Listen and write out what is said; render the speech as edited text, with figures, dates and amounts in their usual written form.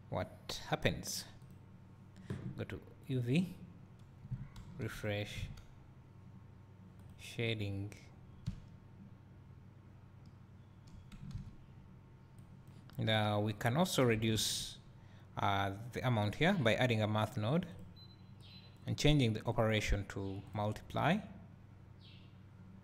what happens. Go to UV, refresh, shading, now we can also reduce the amount here by adding a math node and changing the operation to multiply.